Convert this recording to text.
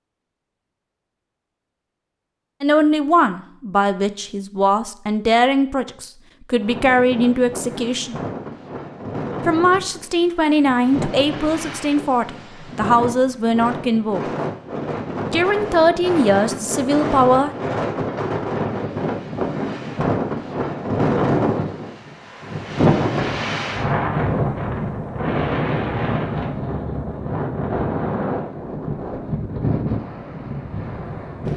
and only one by which his vast and daring projects could be carried into execution. From March 1629 to April 1640, the Houses were not convoked. During 13 years, the civil power